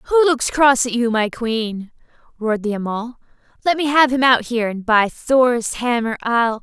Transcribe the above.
"Who looks cross at you, my queen?" roared the Amal. "Let me have him out here, and by Thor's hammer I'll—"